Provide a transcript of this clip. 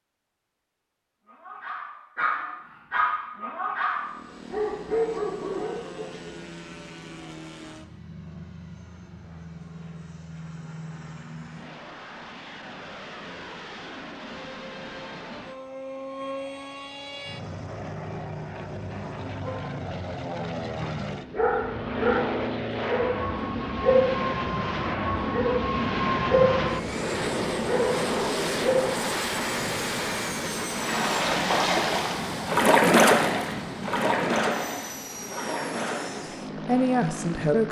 NES and Hello